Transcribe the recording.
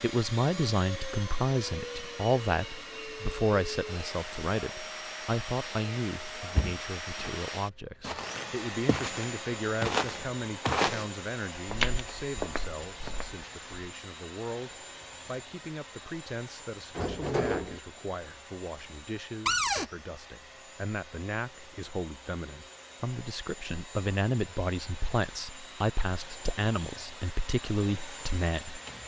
It was my design to comprise in it all that, before I set myself to write it, I thought I knew of the nature of material objects. It would be interesting to figure out just how many pounds of energy men have saved themselves since the creation of the world by keeping up the pretense that a special knack is required for washing dishes and for dusting, and that the knack is wholly feminine. From the description of inanimate bodies and plants, I passed to animals, and particularly to man.